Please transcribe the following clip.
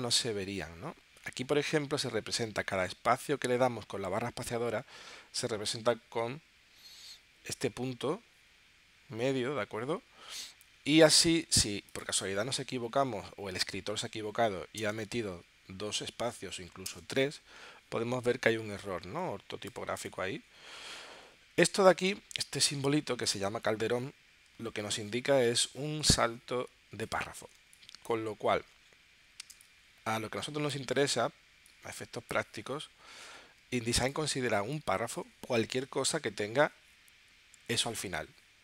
no se verían, ¿no? Aquí, por ejemplo, se representa cada espacio que le damos con la barra espaciadora, se representa con este punto medio, ¿de acuerdo? Y así, si por casualidad nos equivocamos o el escritor se ha equivocado y ha metido 2 espacios o incluso 3, podemos ver que hay un error, ¿no? Ortotipográfico ahí. Esto de aquí, este simbolito que se llama calderón, lo que nos indica es un salto de párrafo. Con lo cual, a lo que a nosotros nos interesa, a efectos prácticos, InDesign considera un párrafo cualquier cosa que tenga eso al final.